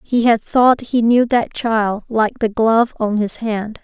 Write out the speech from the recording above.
He had thought he knew that child like the glove on his hand.